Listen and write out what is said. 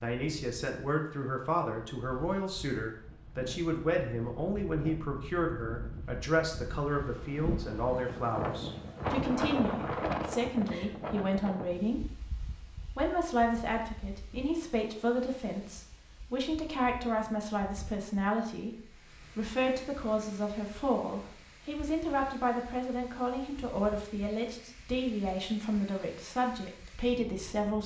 Dionysia sent word through her father to her royal suitor that she would wed him only when he procured her a dress the colour of the fields and all their flowers. To continue. Secondly, he went on reading, when Maslyva's advocate, in his speech for the defence, wishing to characterize Maslyva's personality, referred to the causes of her fall, he was interrupted by the President calling him to order for the alleged deviation from the direct subject. Repeated this several